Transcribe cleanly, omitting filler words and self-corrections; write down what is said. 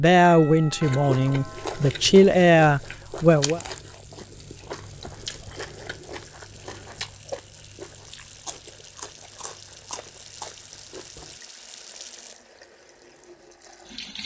Bare winter morning, the chill air